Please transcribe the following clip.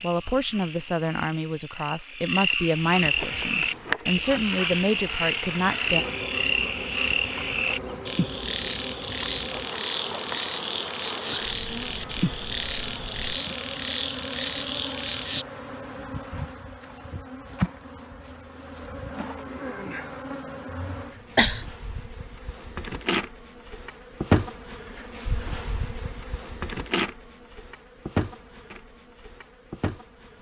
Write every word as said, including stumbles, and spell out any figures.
While a portion of the Southern army was across, it must be a minor portion, and certainly the major part could not span.